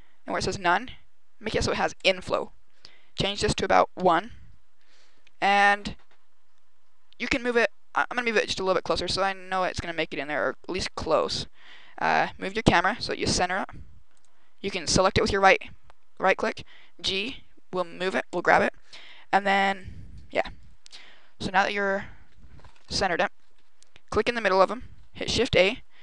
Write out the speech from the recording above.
and where it says none, make it so it has inflow. Change this to about 1, and you can move it. I'm going to move it just a little bit closer so I know it's going to make it in there, or at least close. Move your camera so that you center it. You can select it with your right click. G will move it, we'll grab it, and then, yeah. So now that you're centered it, click in the middle of them, hit Shift A,